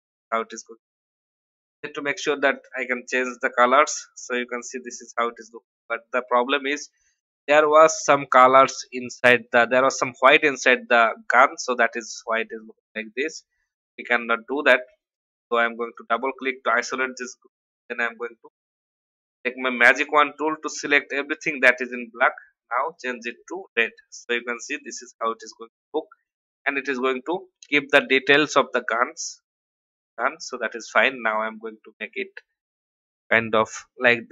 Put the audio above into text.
how it is going. Need to make sure that I can change the colors, so you can see this is how it is looking. But the problem is there was some colors inside there was some white inside the gun, so that is why it is looking like this. We cannot do that, so I am going to double click to isolate this group. Then I am going to take my magic wand tool to select everything that is in black. Now change it to red, so you can see this is how it is going to look, and it is going to keep the details of the guns, so that is fine. Now I am going to make it kind of like